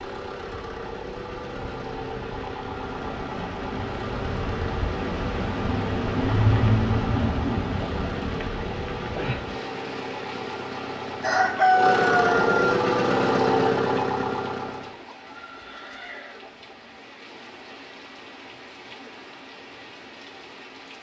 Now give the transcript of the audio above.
(no speech)